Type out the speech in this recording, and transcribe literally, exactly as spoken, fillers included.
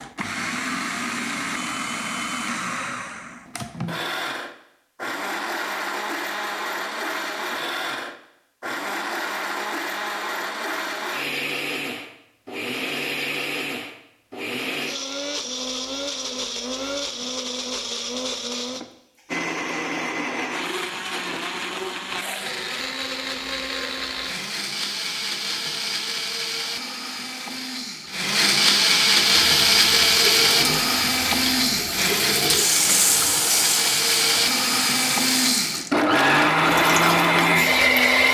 (no speech)